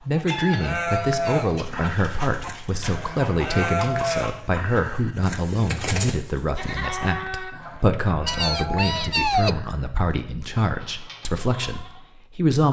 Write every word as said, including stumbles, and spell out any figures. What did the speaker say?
never dreaming that this overlook on her part was so cleverly taken notice of by her who not alone committed the ruffian's act, but caused all the blame to be thrown on the party in charge. Reflection. He resolved